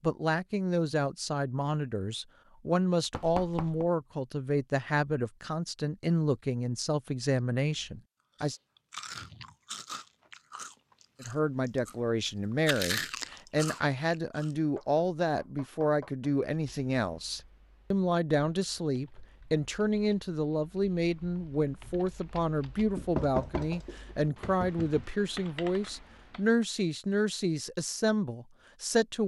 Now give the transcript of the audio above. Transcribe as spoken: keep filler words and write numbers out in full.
But lacking those outside monitors, one must all the more cultivate the habit of constant in-looking and self-examination. I had heard my declaration to Mary, and I had to undo all that before I could do anything else. Him lie down to sleep, and turning into the lovely maiden, went forth upon her beautiful balcony, and cried with a piercing voice, "Nursies, nursies, assemble, set to